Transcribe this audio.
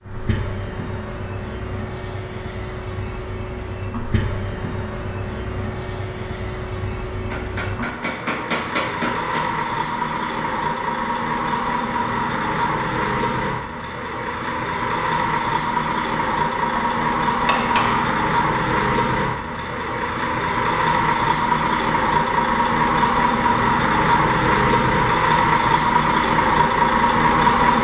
(no speech)